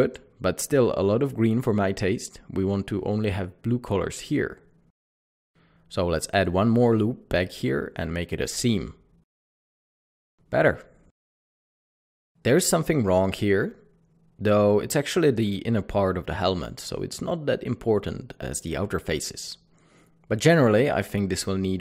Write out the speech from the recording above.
Good, but still a lot of green for my taste. We want to only have blue colors here. So let's add one more loop back here and make it a seam. Better. There's something wrong here, though it's actually the inner part of the helmet, so it's not that important as the outer faces. But generally, I think this will need